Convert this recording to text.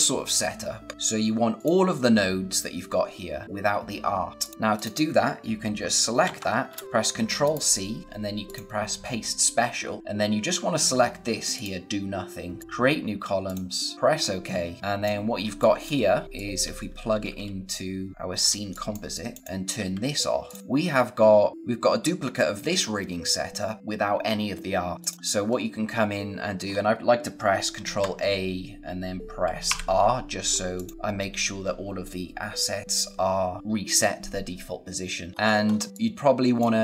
sort of setup. So you want all of the nodes that you've got here without the art. Now to do that, you can just select that, press Ctrl C, and then you can press Paste Special. And then you just want to select this here, Do Nothing, create new columns, press OK. And then what you've got here is if we plug it into our scene composite and turn this off, we've got a duplicate of this rigging setup without any of the art. So what you can come in and do, and I'd like to press Ctrl A and then press R just so I make sure that all of the assets are reset to their default position. And you'd probably want to